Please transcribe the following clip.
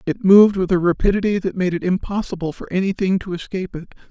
It moved with a rapidity that made it impossible for anything to escape it.